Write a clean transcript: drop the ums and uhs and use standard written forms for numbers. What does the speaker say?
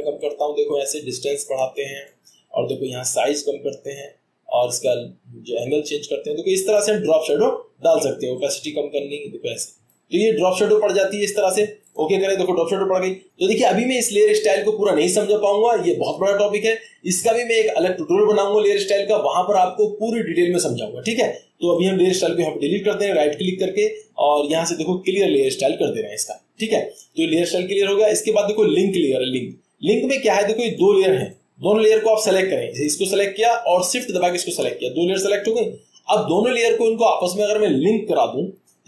कम करता हूँ, देखो ऐसे डिस्टेंस बढ़ाते हैं और देखो यहाँ साइज कम करते हैं और इसका जो एंगल चेंज करते हैं। देखो इस तरह से ड्रॉप शेडो डाल सकते हैं, ओपेसिटी कम करनी है, देखो ऐसे, तो ये ड्रॉप शेडो पड़ जाती है इस तरह से। ओके करें, देखो ड्रॉप शेडो पड़ गई। तो देखिए अभी मैं इस लेयर स्टाइल को पूरा नहीं समझा पाऊंगा, ये बहुत बड़ा टॉपिक है, इसका भी मैं एक अलग ट्यूटोरियल बनाऊंगा लेयर स्टाइल का, वहां पर आपको पूरी डिटेल में समझाऊंगा, ठीक है। तो अभी हम लेयर स्टाइल को यहाँ पे डिलीट करते हैं राइट क्लिक करके और यहाँ से देखो क्लियर लेयर स्टाइल कर दे रहे हैं इसका, ठीक है। तो लेयर स्टाइल क्लियर हो गया। इसके बाद देखो लिंक लेयर, लिंक में क्या है, देखो ये 2 लेयर है, दोनों लेयर को आप सेलेक्ट करें, इसको सेलेक्ट किया और शिफ्ट दबा के इसको सेलेक्ट किया, 2 लेयर सेलेक्ट हो गई। अब दोनों लेयर को इनको आपस में अगर मैं लिंक करा दूं,